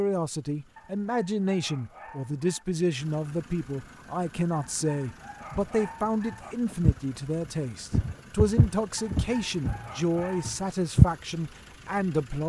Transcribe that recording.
curiosity, imagination, or the disposition of the people, I cannot say, but they found it infinitely to their taste. 'Twas intoxication, joy, satisfaction, and applause.